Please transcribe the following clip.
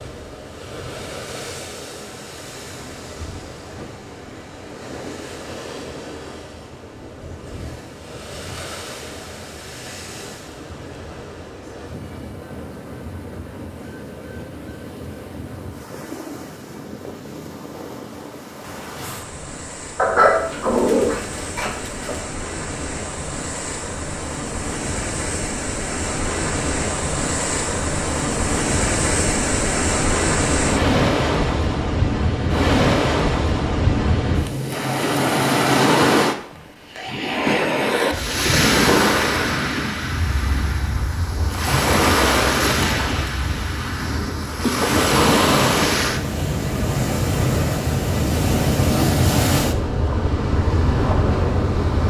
(no speech)